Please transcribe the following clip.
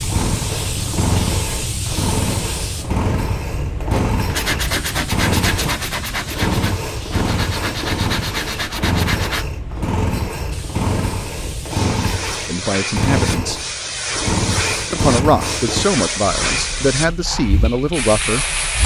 By its inhabitants. Upon a rock with so much violence that had the sea been a little rougher,